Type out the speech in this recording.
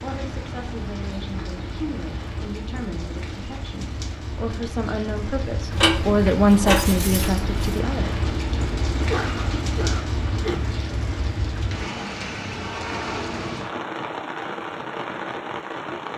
Or a successive iteration will accumulate and determine its perfection, or for some unknown purpose, or that one sex may be attracted to the other.